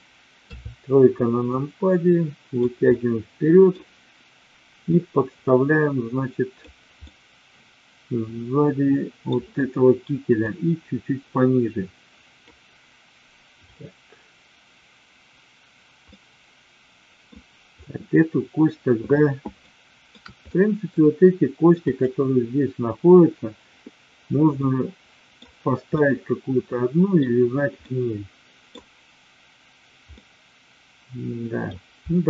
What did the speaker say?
Тройка на нампаде. Вытягиваем вперед. И подставляем, значит, сзади вот этого кителя. И чуть-чуть пониже. Так, эту кость тогда... В принципе, вот эти кости, которые здесь находятся, можно поставить какую-то одну и вязать к ней. Да.